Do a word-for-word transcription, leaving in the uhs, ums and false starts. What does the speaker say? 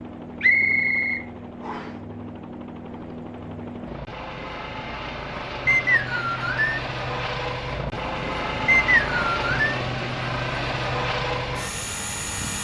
(no speech)